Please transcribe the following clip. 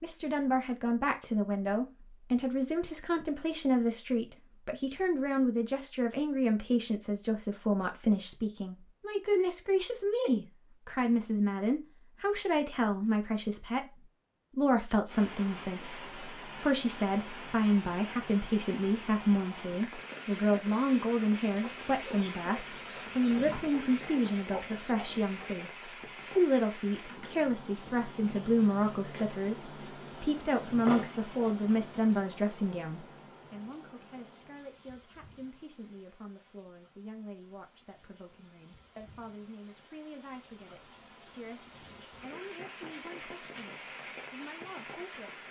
Mr. Dunbar had gone back to the window, and had resumed his contemplation of the street; but he turned round with a gesture of angry impatience as Joseph Wilmot finished speaking. "My goodness gracious me!" cried Mrs. Madden. "How should I tell, my precious pet?" Laura felt something of this, for she said, by and by, half impatiently, half mournfully, the girl's long golden hair, wet from the bath, hung in rippling confusion about her fresh young face. 2 little feet, carelessly thrust into blue morocco slippers, peeped out from amongst the folds of Miss Dunbar's dressing gown, and one coquettish scarlet heel tapped impatiently upon the floor as the young lady watched that provoking rain. "Dead father's name as freely as I forget it, dearest, and only answer me one question. Is my love hopeless?"